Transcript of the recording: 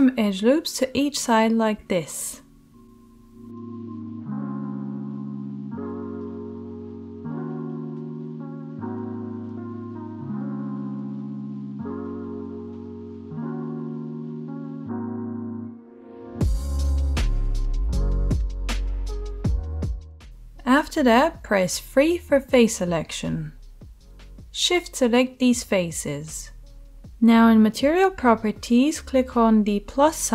Edge loops to each side like this. After that, press 3 for face selection. Shift select these faces. Now in Material Properties, click on the plus